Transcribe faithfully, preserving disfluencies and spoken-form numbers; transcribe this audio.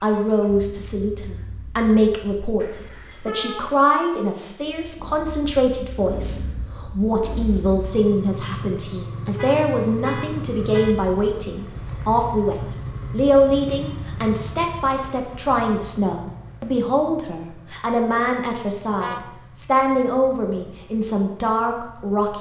I rose to salute her and make report, but she cried in a fierce, concentrated voice, "What evil thing has happened here?" As there was nothing to be gained by waiting, off we went, Leo leading and step by step trying the snow. Behold her, and a man at her side, standing over me in some dark, rocky